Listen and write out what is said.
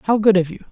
How good of you.